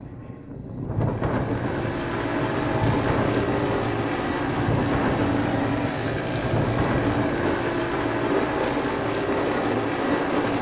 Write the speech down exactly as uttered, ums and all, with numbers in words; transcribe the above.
(no speech)